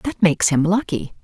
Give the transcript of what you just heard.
That makes him lucky.